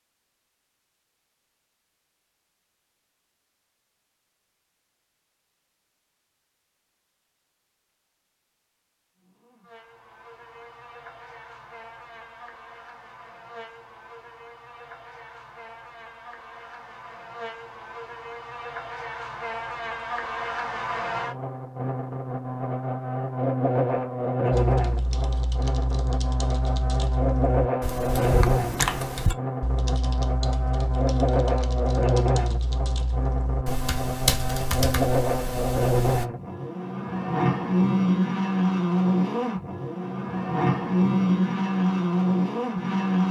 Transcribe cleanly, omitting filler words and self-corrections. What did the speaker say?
(no speech)